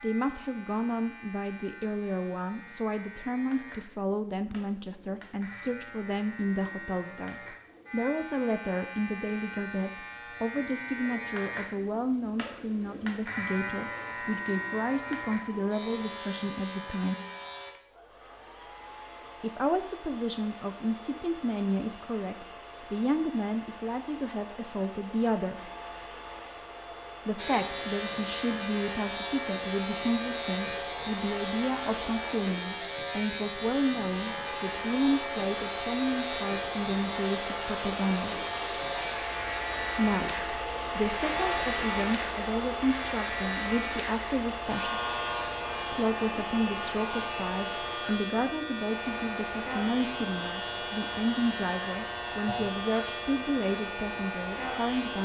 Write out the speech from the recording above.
They must have gone on by the earlier one, so I determined to follow them to Manchester and search for them in the hotels there. There was a letter in the Daily Gazette over the signature of a well-known criminal investigator, which gave rise to considerable discussion at the time. If our supposition of incipient mania is correct, the young man is likely to have assaulted the other. The fact that he should be without a ticket would be consistent with the idea of concealment, and it was well known that women played a prominent part in the militaristic propaganda. Now, the sequence of events as I reconstruct them would be after this fashion. Clock was upon the stroke of 5, and the guard was about to give the customary signal, the engine driver, when he observed 2 belated passengers hurrying down